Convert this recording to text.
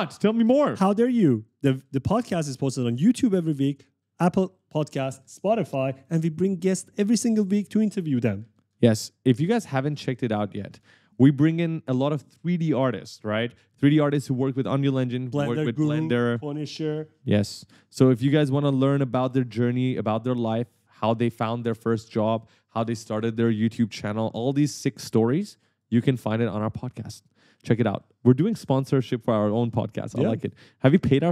Tell me more. How dare you? The podcast is posted on YouTube every week, Apple Podcasts, Spotify, and we bring guests every single week to interview them. Yes. If you guys haven't checked it out yet, we bring in a lot of 3D artists, right? 3D artists who work with Unreal Engine, who work with Blender. Punisher. Yes. So if you guys want to learn about their journey, about their life, how they found their first job, how they started their YouTube channel, all these 6 stories, you can find it on our podcast. Check it out. We're doing sponsorship for our own podcast. I like it. Have you paid our